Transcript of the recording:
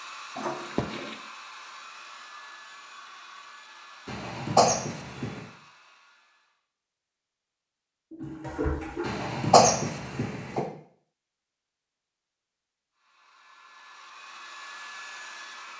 (no speech)